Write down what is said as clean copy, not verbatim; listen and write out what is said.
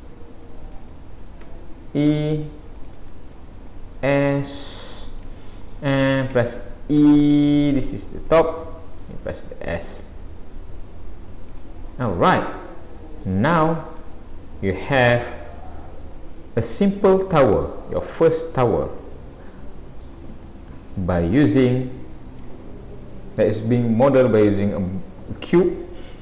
E S and press E. This is the top. You press the S. Alright, now you have a simple tower, your first tower, by using that is being modeled by using a cube